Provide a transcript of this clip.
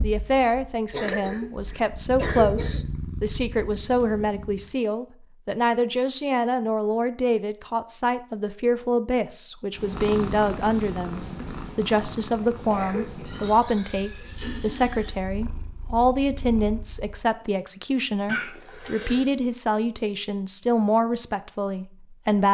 The affair, thanks to him, was kept so close, the secret was so hermetically sealed, that neither Josiana nor Lord David caught sight of the fearful abyss which was being dug under them. The justice of the quorum, the wapentake, the secretary, all the attendants except the executioner, repeated his salutation still more respectfully, and bowed